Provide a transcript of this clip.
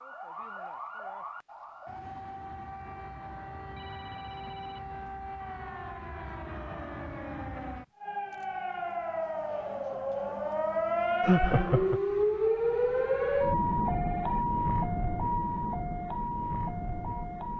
(no speech)